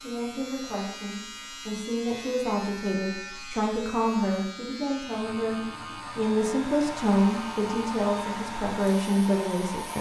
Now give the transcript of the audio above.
She answered her question, and seeing that she was agitated, trying to calm her, he began telling her in the simplest tone the details of his preparation for the races.